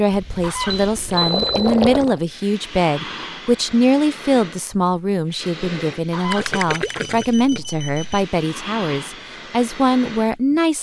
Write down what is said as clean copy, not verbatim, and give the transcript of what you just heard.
had placed her little son in the middle of a huge bed, which nearly filled the small room she had been given in a hotel recommended to her by Betty Towers as one where nice